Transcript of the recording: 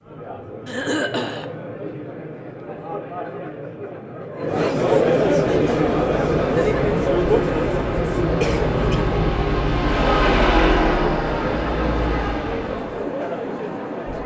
(no speech)